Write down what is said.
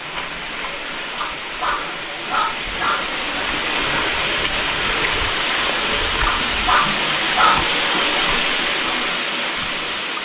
(no speech)